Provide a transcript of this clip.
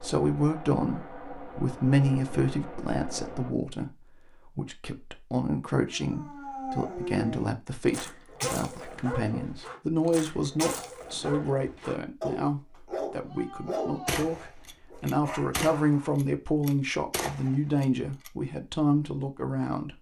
So we worked on, with many a furtive glance at the water, which kept on encroaching till it began to lap the feet of our companions. The noise was not so great though now that we could not talk, and after recovering from the appalling shock of the new danger, we had time to look around.